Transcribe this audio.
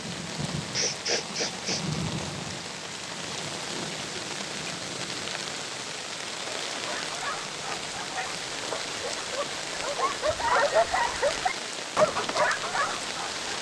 (no speech)